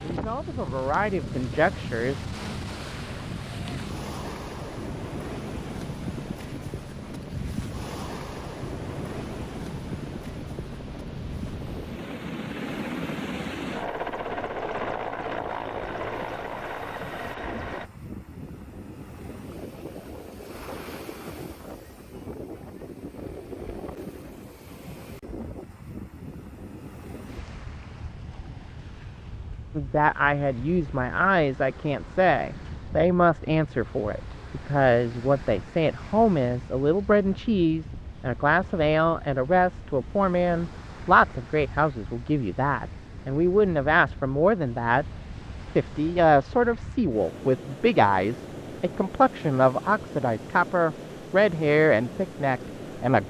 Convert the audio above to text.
We come up with a variety of conjectures. That I had used my eyes, I can't say. They must answer for it, because what they say at home is a little bread and cheese and a glass of ale and a rest to a poor man. Lots of great houses will give you that, and we wouldn't have asked for more than that. 50, sort of sea-wolf with big eyes, a complexion of oxidized copper, red hair and thick neck, and a